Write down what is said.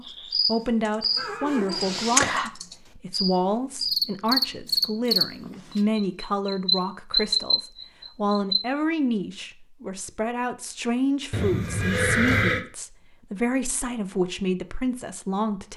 opened out a wonderful grotto, its walls and arches glittering with many colored rock crystals, while in every niche were spread out strange fruits and sweetmeats, the very sight of which made the princess long to